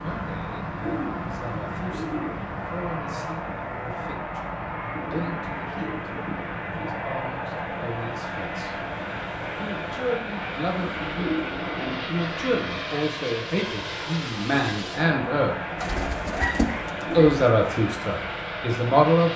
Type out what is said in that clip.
Okay, so first, phones fit into heat. These almost always fits. Jewelry, lover for you. And jewelry also hated the man and her. Oh, Zarathustra is the model of